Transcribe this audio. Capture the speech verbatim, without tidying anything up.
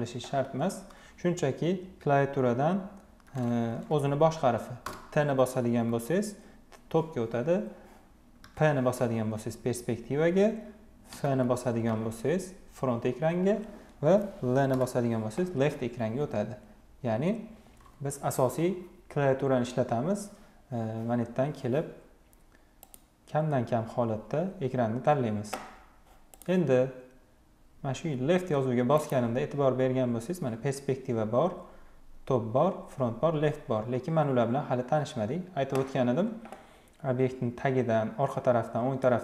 shart emas. Shunchaki klaviaturadan o'zini bosh harfi T ni bosadigan bo'lsangiz, topga o'tadi. P ni bosadigan bo'lsangiz perspektivaga, F ni bosadigan bo'lsangiz front ekranga va L ni bosadigan bo'lsangiz left ekranga o'tadi. Ya'ni biz asosiy klaviaturani ishlatamiz. Mana yerdan kelib kamdan kam holatda ekranni tanlaymiz. Endi mana shu left yozuviga bosganimda e'tibor bergan bo'lsangiz, mana perspektiva bor, top bor, front bor, left bor. Lekin men ular bilan hali tanishmadik. Aytib o'tgan edim. Obyektning tagidan, orqa tarafdan, o'ng tarafdan